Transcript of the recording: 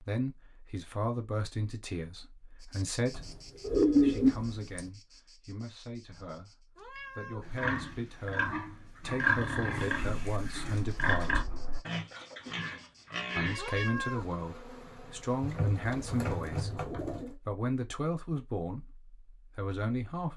Then his father burst into tears and said, "If she comes again, you must say to her that your parents bid her take her forfeit at once and depart." Twins came into the world, strong and handsome boys. But when the 12th was born, there was only half